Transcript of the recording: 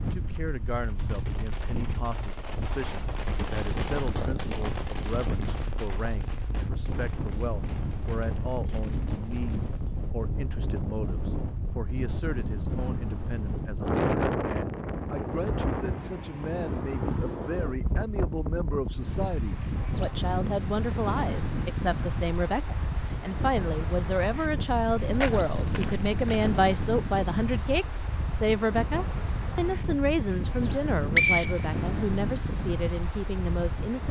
took care to guard himself against any possible suspicion that his settled principles of reverence for rank and respect for wealth were at all owing to mean or interested motives, for he asserted his own independence as a learned man. I grant you that such a man may be a very amiable member of society. What child had wonderful eyes, except the same Rebecca? And finally, was there ever a child in the world who could make a man buy soap by the 100 cakes, save Rebecca? "Nuts and raisins from dinner," replied Rebecca, who never succeeded in keeping the most innocent